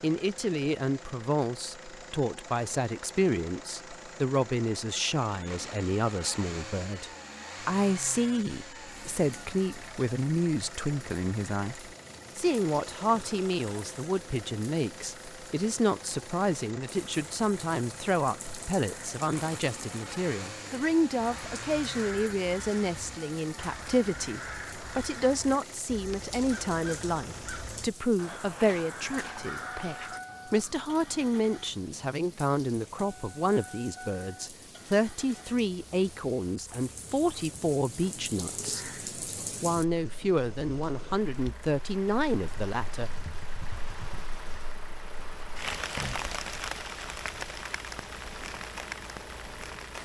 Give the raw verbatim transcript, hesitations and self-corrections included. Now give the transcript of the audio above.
In Italy and Provence, taught by sad experience, the robin is as shy as any other small bird. "I see," said Cleek with an amused twinkle in his eye. Seeing what hearty meals the wood pigeon makes, it is not surprising that it should sometimes throw up pellets of undigested material. The ringdove occasionally rears a nestling in captivity, but it does not seem at any time of life to prove a very attractive pet. Mister Harting mentions having found in the crop of one of these birds thirty-three acorns and forty-four beech nuts, while no fewer than one hundred thirty-nine of the latter